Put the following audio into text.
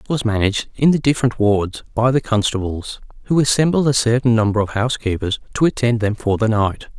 was managed in the different wards by the constables, who assembled a certain number of housekeepers to attend them for the night.